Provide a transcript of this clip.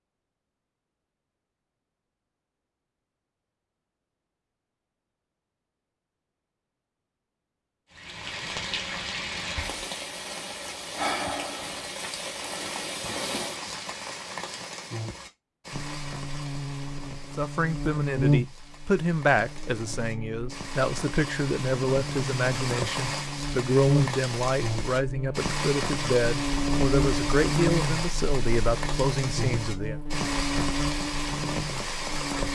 Suffering femininity. Put him back, as the saying is. That was the picture that never left his imagination. The girl in dim light, rising up at the foot of his bed, where there was a great deal of imbecility about the closing scenes of the